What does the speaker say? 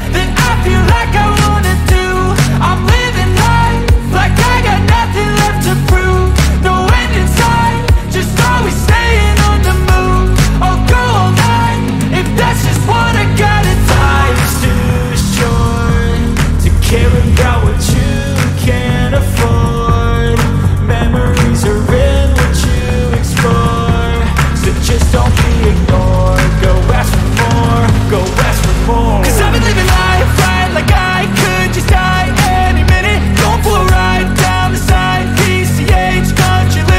that I feel like I wanna do. I'm living life like I got nothing left to prove. No end in sight, just always staying on the move. I'll go all night if that's just what I gotta do. Life's too short to care about what you can't afford. Memories are in what you explore, so just don't be ignored. Go ask for more, go ask for more. 'Cause I've been living life right like I could just die any minute. Going for a ride down the side, PCH country living.